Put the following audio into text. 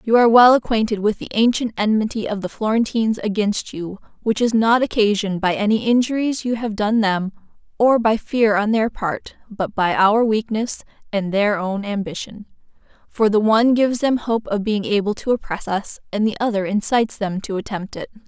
You are well acquainted with the ancient enmity of the Florentines against you, which is not occasioned by any injuries you have done them, or by fear on their part, but by our weakness and their own ambition. For the one gives them hope of being able to oppress us, and the other incites them to attempt it.